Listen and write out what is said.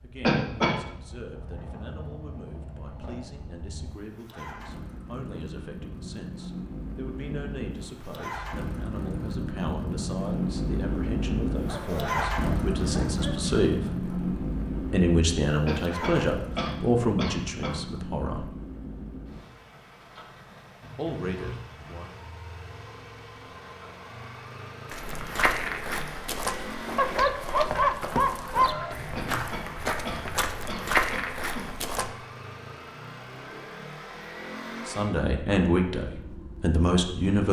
Again, we must observe that if an animal were moved by pleasing and disagreeable things only as affecting the sense, there would be no need to suppose that an animal has a power besides the apprehension of those forms which the senses perceive, and in which the animal takes pleasure, or from which it shrinks with horror. All read it. Sunday and weekday, and the most universal